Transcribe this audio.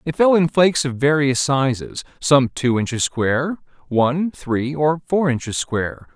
It fell in flakes of various sizes, some 2 inches square, 1, 3, or 4 inches square,